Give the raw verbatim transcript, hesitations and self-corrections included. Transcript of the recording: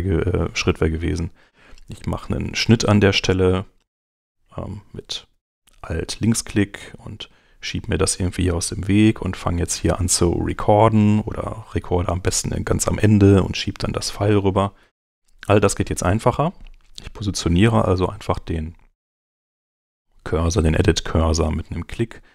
äh, Schritt wäre gewesen, ich mache einen Schnitt an der Stelle ähm, mit Alt-Linksklick und schiebe mir das irgendwie aus dem Weg und fange jetzt hier an zu recorden oder recorde am besten ganz am Ende und schiebe dann das File rüber. All das geht jetzt einfacher. Ich positioniere also einfach den Cursor, den Edit-Cursor mit einem Klick